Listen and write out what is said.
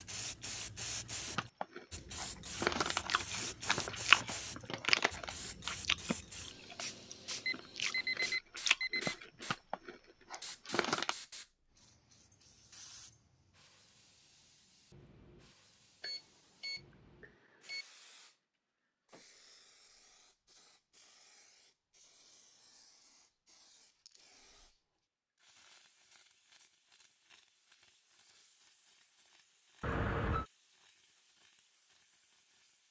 (no speech)